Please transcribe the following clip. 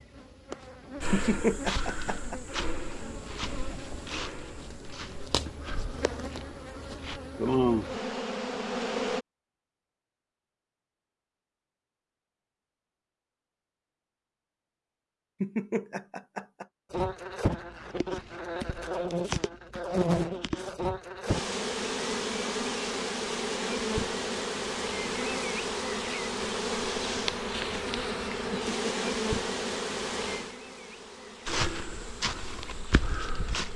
Come on.